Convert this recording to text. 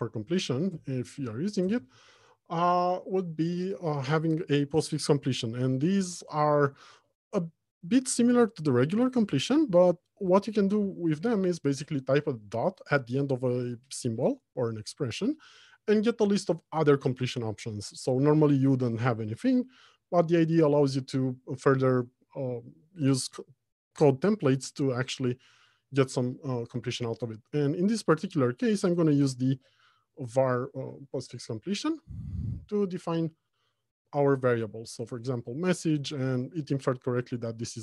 for completion, if you're using it, would be having a postfix completion. And these are a bit similar to the regular completion, but what you can do with them is basically type a dot at the end of a symbol or an expression and get a list of other completion options. So normally you don't have anything, but the idea allows you to further use code templates to actually get some completion out of it. And in this particular case, I'm going to use the var postfix completion to define our variables. So for example, message, and it inferred correctly that this is